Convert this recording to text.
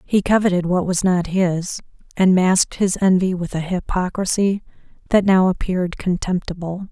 He coveted what was not his, and masked his envy with a hypocrisy that now appeared contemptible.